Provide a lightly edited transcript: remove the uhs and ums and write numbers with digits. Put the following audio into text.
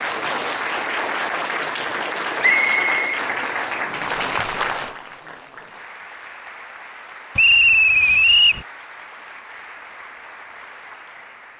(no speech)